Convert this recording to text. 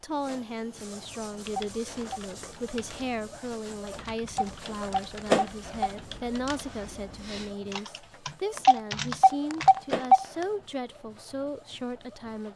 Tall and handsome and strong did Odysseus look, with his hair curling like hyacinth flowers around his head. Then Nausicaa said to her maidens, "This man who seemed to us so dreadful so short a time ago